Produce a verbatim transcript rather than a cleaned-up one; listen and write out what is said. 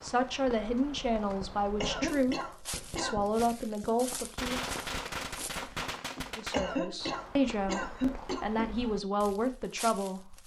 Such are the hidden channels by which truth, swallowed up in the gulf of the surface, Pedro, and that he was well worth the trouble.